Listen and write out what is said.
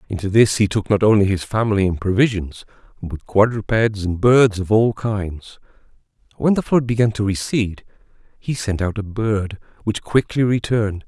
Into this he took not only his family and provisions, but quadrupeds and birds of all kinds. When the flood began to recede, he sent out a bird, which quickly returned,